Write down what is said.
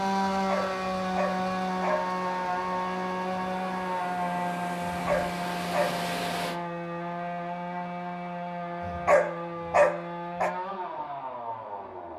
(no speech)